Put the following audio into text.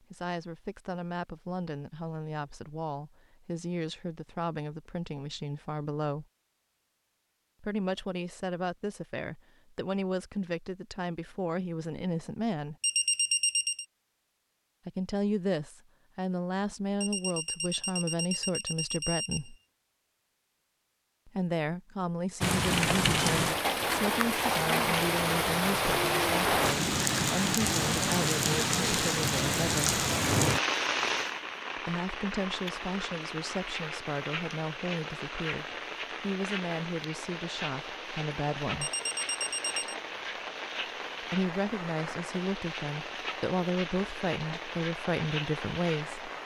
His eyes were fixed on a map of London that hung on the opposite wall. His ears heard the throbbing of the printing machine far below. Pretty much what he said about this affair, that when he was convicted the time before, he was an innocent man. I can tell you this, I am the last man in the world to wish harm of any sort to Mr. Breton. And there, calmly seated in an easy chair, smoking a cigar and reading a local newspaper, unconcerned and outwardly as imperturbable as ever. The half-contemptuous fashion of his reception of Spargo had now wholly disappeared. He was a man who had received a shock, and a bad one. And he recognized as he looked at them that while they were both frightened, they were frightened in different ways.